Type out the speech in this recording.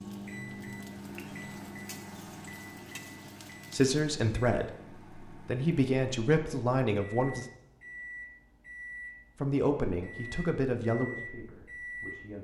scissors and thread. Then he began to rip the lining of one of the... From the opening, he took a bit of yellow paper, which he